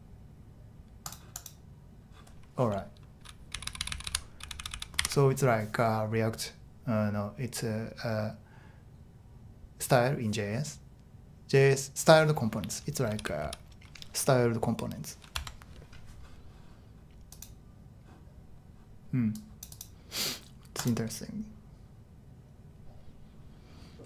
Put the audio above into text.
Alright. So it's like React. It's a style in JS. JS styled components. It's like styled components. It's interesting.